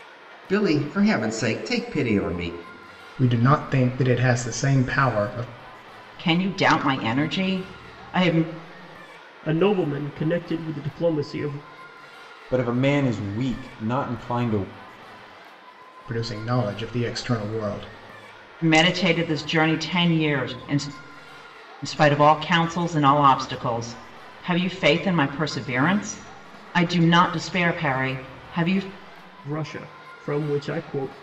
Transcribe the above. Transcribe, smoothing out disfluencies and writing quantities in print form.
Billy, for heaven's sake, take pity on me. We do not think that it has the same power of... Can you doubt my energy? I am... A nobleman connected with the diplomacy of... But if a man is weak, not inclined to... Producing knowledge of the external world. Meditated this journey 10 years, in spite of all counsels and all obstacles. Have you faith in my perseverance? I do not despair, Perry. Have you... Russia, from which I quote...